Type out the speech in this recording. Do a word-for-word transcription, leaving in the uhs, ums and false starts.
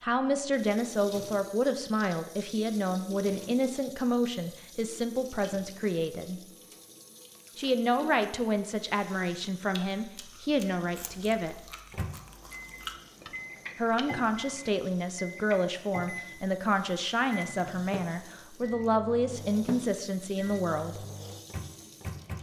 How Mister Dennis Oglethorpe would have smiled if he had known what an innocent commotion his simple presence created. She had no right to win such admiration from him. He had no right to give it. Her unconscious stateliness of girlish form and the conscious shyness of her manner were the loveliest inconsistency in the world.